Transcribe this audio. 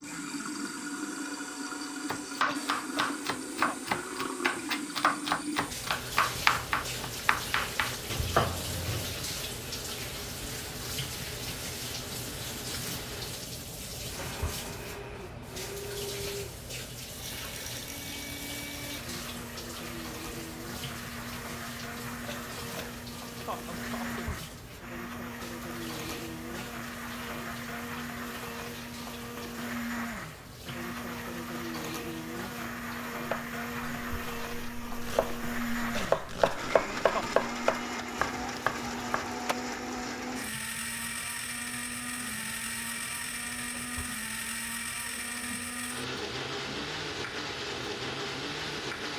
(no speech)